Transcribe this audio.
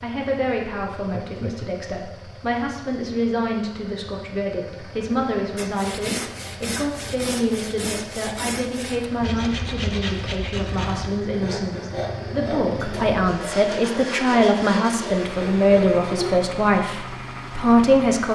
I have a very powerful motive, Mr. Dexter. My husband is resigned to the Scotch verdict. His mother is resigned to it. If God spare me, Mr. Dexter, I dedicate my life to the vindication of my husband's innocence. The book, I answered, is the trial of my husband for the murder of his first wife. Parting has cost